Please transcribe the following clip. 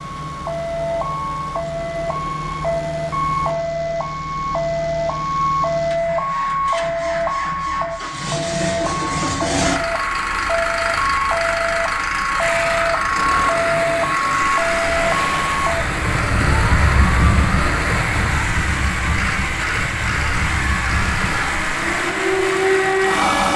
(no speech)